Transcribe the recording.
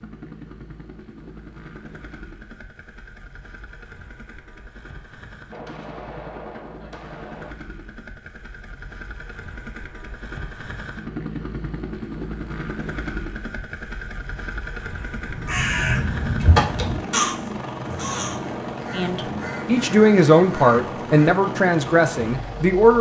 Each doing his own part and never transgressing, the order